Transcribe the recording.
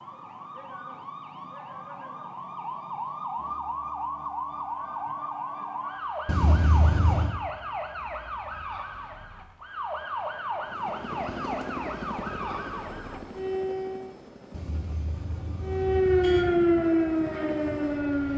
(no speech)